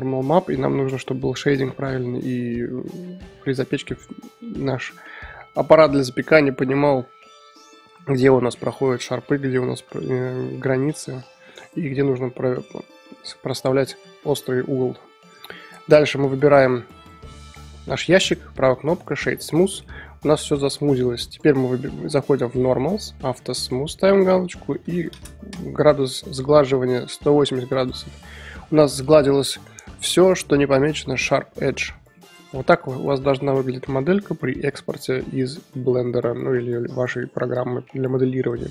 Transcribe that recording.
map, и нам нужно, чтобы был шейдинг правильный, и при запечке наш аппарат для запекания понимал, где у нас проходят шарпы, где у нас границы, и где нужно проставлять острый угол. Дальше мы выбираем наш ящик, правая кнопка, Shade Smooth. У нас все засмузилось. Теперь мы заходим в Normals, Auto Smooth, ставим галочку, и градус сглаживания 180 градусов. У нас сгладилось все, что не помечено Sharp Edge. Вот так у вас должна выглядеть моделька при экспорте из блендера, ну или вашей программы для моделирования.